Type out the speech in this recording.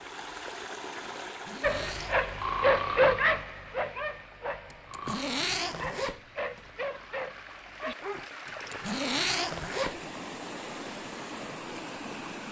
(no speech)